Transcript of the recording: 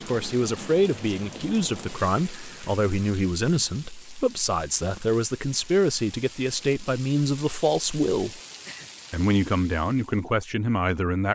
Of course, he was afraid of being accused of the crime, although he knew he was innocent. But besides that, there was the conspiracy to get the estate by means of the false will. And when you come down, you can question him either in that